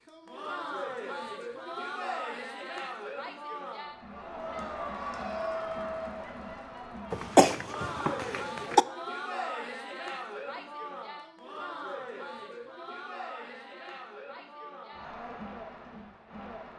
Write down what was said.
Come on!